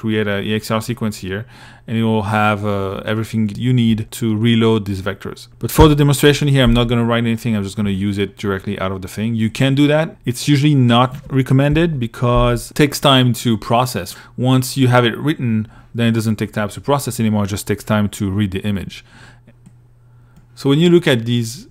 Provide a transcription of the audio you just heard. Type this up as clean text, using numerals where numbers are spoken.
create a EXR sequence here, and it will have everything you need to reload these vectors. But for the demonstration here, I'm not going to write anything. I'm just going to use it directly out of the thing. You can do that. It's usually not recommended because it takes time to process. Once you have it written, then it doesn't take time to process anymore. It just takes time to read the image. So when you look at these